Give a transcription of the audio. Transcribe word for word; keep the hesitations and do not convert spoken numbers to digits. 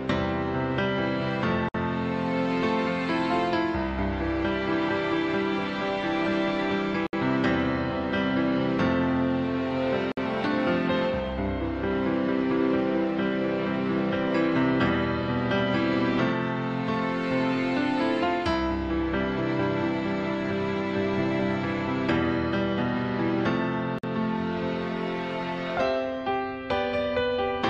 (no speech)